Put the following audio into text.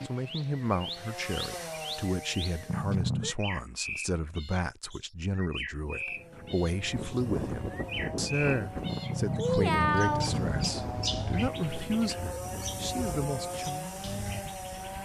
making him mount her chariot, to which she had harnessed swans instead of the bats which generally drew it. Away she flew with him. "Sir," said the queen in great distress, "do not refuse her. She is the most charming."